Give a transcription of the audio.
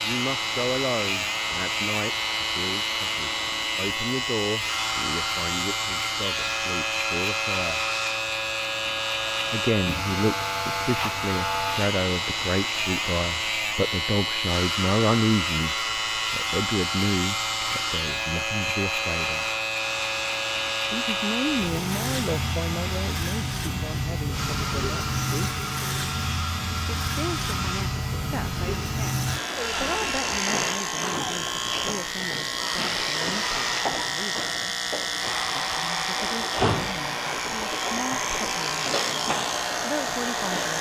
You must go alone at night to build coffee. Open your door and you'll find Richard's dog asleep before the fire. Again he looked suspiciously at the shadow of the great sweetbriar, but the dog showed no uneasiness, for Edred knew that there was nothing to be afraid of. It is mainly a mile off by my right notes if I'm having trouble with that street. It's still something else to pick up over there, but I'll bet you never need to have to do some of the stuff for anything. About 45